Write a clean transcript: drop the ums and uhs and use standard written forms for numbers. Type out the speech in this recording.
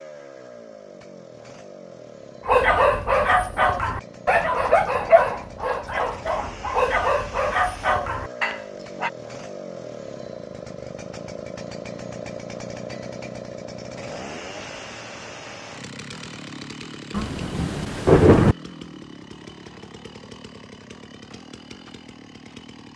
(no speech)